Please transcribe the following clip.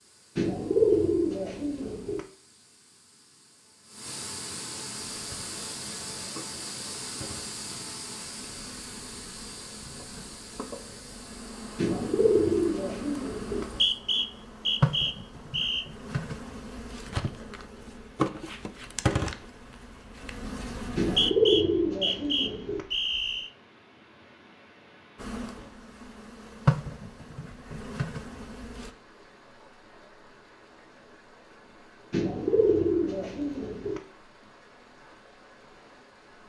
(no speech)